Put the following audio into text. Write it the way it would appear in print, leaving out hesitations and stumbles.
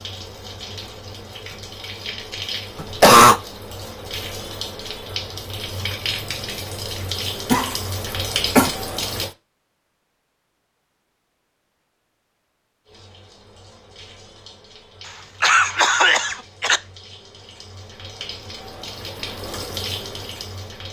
(no speech)